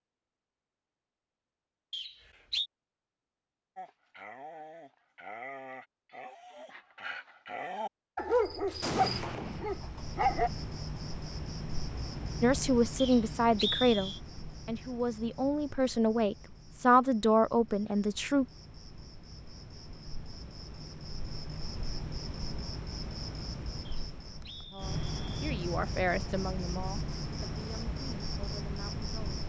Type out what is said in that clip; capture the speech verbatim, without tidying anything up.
Nurse, who was sitting beside the cradle, and who was the only person awake, saw the door open and the troop. Oh, here you are, fairest among them all, said the young queen over the mountain road.